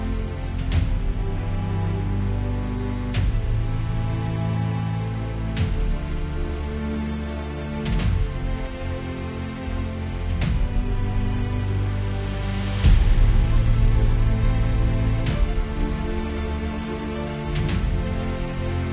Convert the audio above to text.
(no speech)